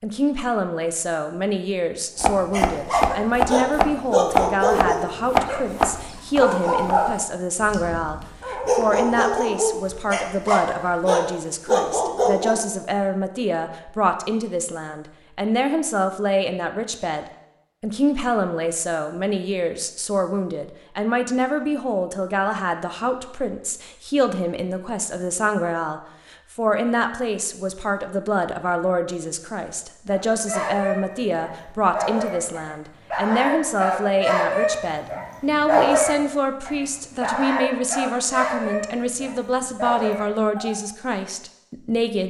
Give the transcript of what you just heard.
And King Pellam lay so many years, sore wounded, and might never behold till Galahad the haut prince healed him in request of the Sangreal. For in that place was part of the blood of our Lord Jesus Christ, that Joseph of Arimathea brought into this land, and there himself lay in that rich bed. And King Pellam lay so many years, sore wounded, and might never behold till Galahad the haut prince healed him in the quest of the Sangreal. For in that place was part of the blood of our Lord Jesus Christ, that Joseph of Arimathea brought into this land, and there himself lay in that rich bed. Now will ye send for a priest, that we may receive our sacrament, and receive the blessed body of our Lord Jesus Christ. Naked